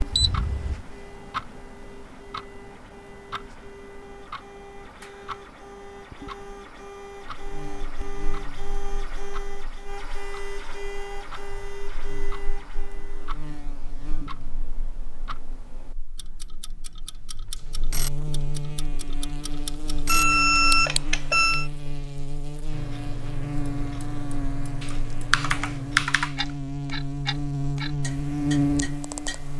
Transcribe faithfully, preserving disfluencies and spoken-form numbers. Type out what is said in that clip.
(no speech)